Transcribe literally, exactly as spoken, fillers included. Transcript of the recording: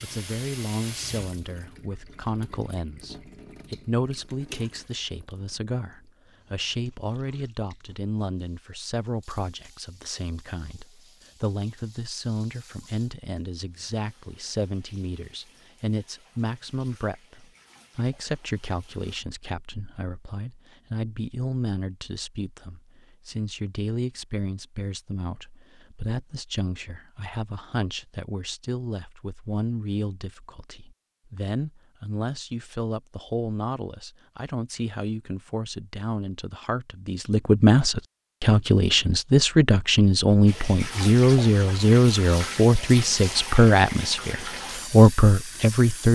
It's a very long cylinder with conical ends. It noticeably takes the shape of a cigar, a shape already adopted in London for several projects of the same kind. The length of this cylinder from end to end is exactly seventy meters, and its maximum breadth. "I accept your calculations, Captain," I replied, "and I'd be ill-mannered to dispute them, since your daily experience bears them out. But at this juncture, I have a hunch that we're still left with one real difficulty. Then, unless you fill up the whole Nautilus, I don't see how you can force it down into the heart of these liquid masses." Calculations. This reduction is only zero point zero zero zero zero four three six per atmosphere, or per every thirty